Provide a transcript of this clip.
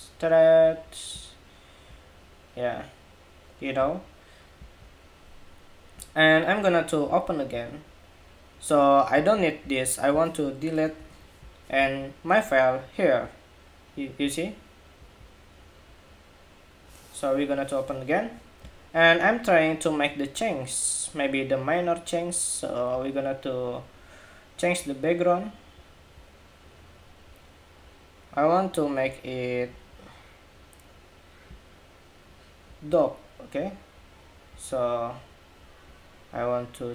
yeah, you know. And I'm gonna to open again, so I don't need this. I want to delete and my file here, you see. So we're gonna to open again, and I'm trying to make the change, maybe the minor change. So we're gonna to change the background. I want to make it dark, okay. So I want to